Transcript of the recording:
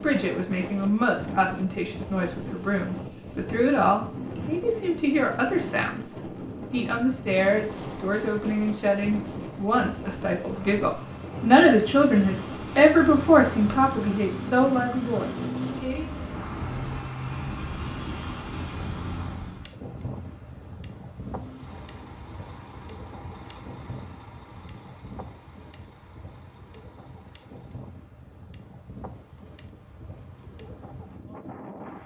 Bridget was making a most ostentatious noise with her broom, but through it all Katy seemed to hear other sounds: feet on the stairs, doors opening and shutting, once a stifled giggle. None of the children had ever before seen Papa behave so like a boy.